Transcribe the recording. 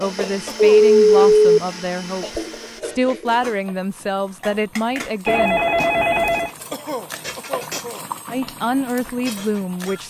over this fading blossom of their hopes, still flattering themselves that it might again unearthly bloom which